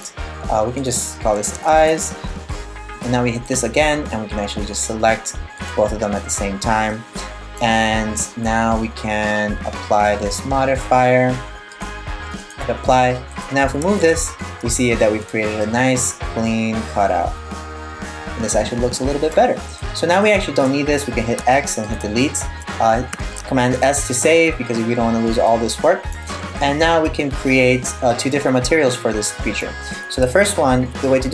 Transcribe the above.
We can just call this eyes, and now we hit this again, and we can actually just select both of them at the same time. And now we can apply this modifier. Hit apply. Now if we move this, we see that we've created a nice clean cutout. And this actually looks a little bit better. So now we actually don't need this. We can hit X and hit delete. Command S to save because we don't want to lose all this work. And now we can create 2 different materials for this creature. So the first one, the way to do